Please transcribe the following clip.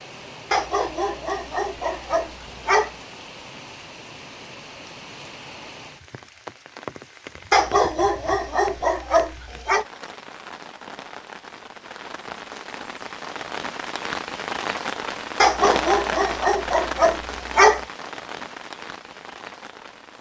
(no speech)